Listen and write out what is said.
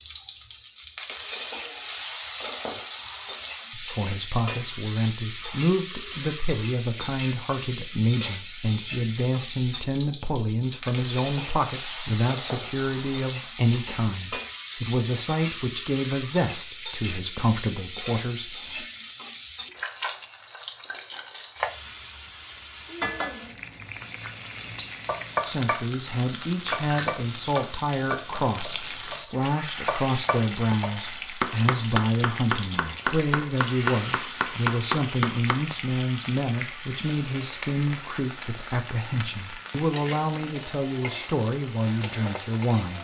For his pockets were empty, moved the pity of a kind-hearted major, and he advanced him 10 Napoleons from his own pocket without security of any kind. It was a sight which gave a zest to his comfortable quarters. Sentries had each had a saltire cross slashed across their brows, as by a hunting knife. Brave as he was, there was something in this man's manner which made his skin creep with apprehension. You will allow me to tell you a story while you drink your wine.